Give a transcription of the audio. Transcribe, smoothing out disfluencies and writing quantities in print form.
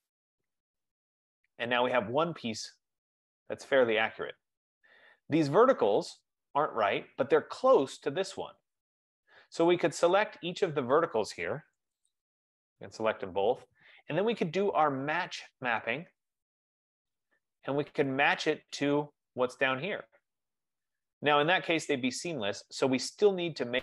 And now we have one piece that's fairly accurate. These verticals aren't right, but they're close to this one. So we could select each of the verticals here and select them both. And then we could do our match mapping, and we could match it to what's down here. Now, in that case, they'd be seamless, so we still need to make